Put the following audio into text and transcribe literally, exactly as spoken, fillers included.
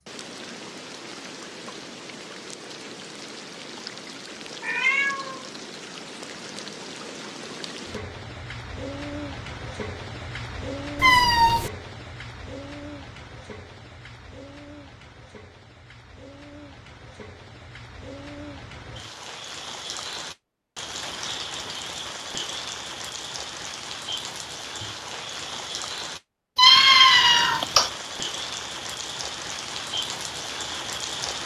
(no speech)